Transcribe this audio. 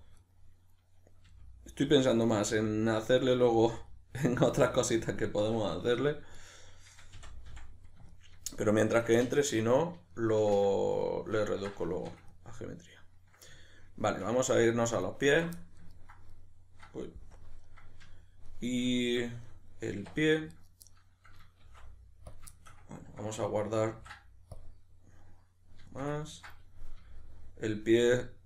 Estoy pensando más en hacerle luego en otras cositas que podemos hacerle. Pero mientras que entre, si no, le reduzco luego a geometría. Vale, vamos a irnos a los pies. Uy. Y el pie. Bueno, vamos a guardar más. El pie